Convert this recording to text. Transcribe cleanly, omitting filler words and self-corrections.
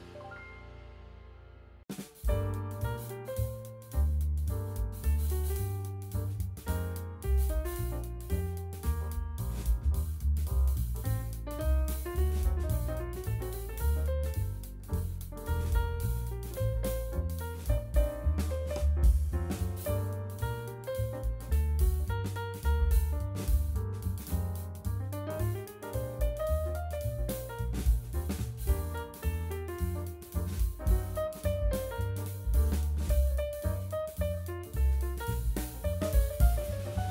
(no speech)